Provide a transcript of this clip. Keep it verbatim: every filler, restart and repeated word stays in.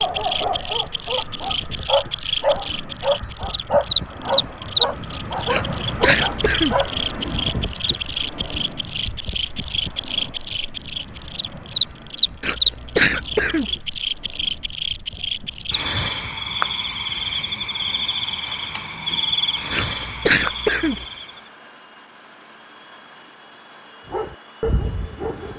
(no speech)